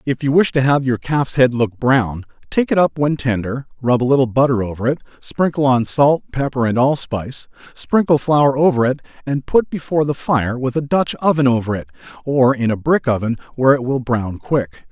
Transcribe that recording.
If you wish to have your calf's head look brown, take it up when tender, rub a little butter over it, sprinkle on salt, pepper, and allspice, sprinkle flour over it, and put before the fire with a Dutch oven over it, or in a brick oven where it will brown quick.